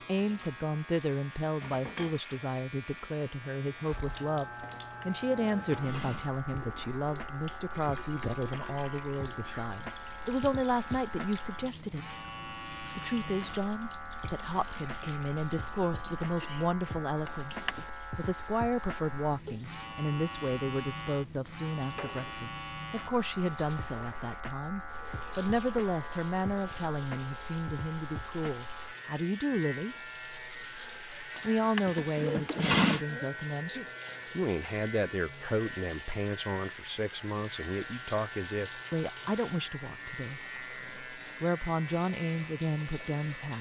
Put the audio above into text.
Eames had gone thither impelled by a foolish desire to declare to her his hopeless love, and she had answered him by telling him that she loved Mr. Crosbie better than all the world besides. "It was only last night that you suggested it. The truth is, John, that Hopkins came in and discoursed with the most wonderful eloquence." But the Squire preferred walking, and in this way they were disposed of soon after breakfast. Of course she had done so at that time, but nevertheless her manner of telling him had seemed to him to be cruel. "How do you do, Lily?" We all know the way in which such meetings are commenced. You ain't had that there coat and them pants on for 6 months, and yet you talk as if... "I don't wish to walk today." Whereupon John Eames again put down his hat.